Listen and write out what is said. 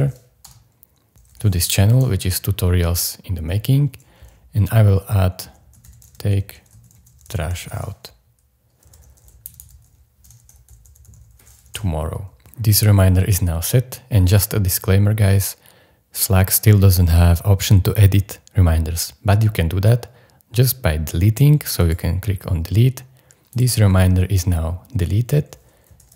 to this channel, which is tutorials in the making, and I will add take trash out tomorrow. This reminder is now set, and just a disclaimer guys, Slack still doesn't have option to edit reminders, but you can do that just by deleting, so you can click on delete. This reminder is now deleted,